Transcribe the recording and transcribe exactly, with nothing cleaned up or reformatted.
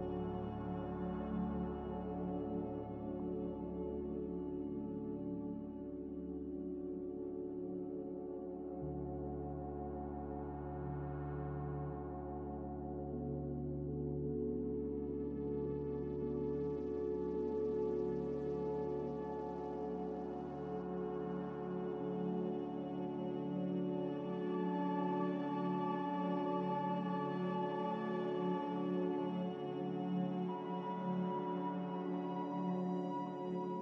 (no speech)